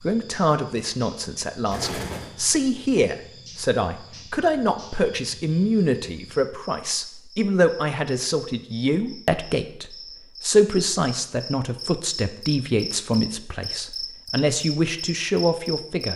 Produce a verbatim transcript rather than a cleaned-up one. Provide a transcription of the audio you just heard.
Growing tired of this nonsense at last, "See here," said I, "could I not purchase immunity for a price, even though I had assaulted you?" That gait, so precise that not a footstep deviates from its place, unless you wish to show off your figure